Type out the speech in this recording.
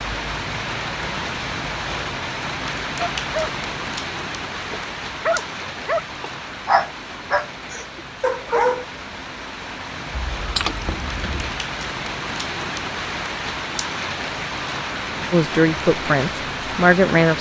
Drink footprints. Margaret ran